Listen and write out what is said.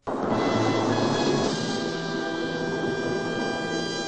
(no speech)